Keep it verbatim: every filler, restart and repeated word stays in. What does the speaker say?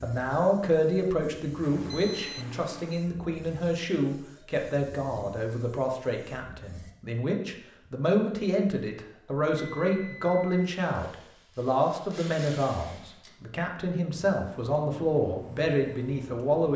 And now Curdie approached the group which, entrusting in the Queen and her shoe, kept their guard over the prostrate captain, in which, the moment he entered it, arose a great goblin shout, the last of the men-at-arms. The captain himself was on the floor, buried beneath a wallowing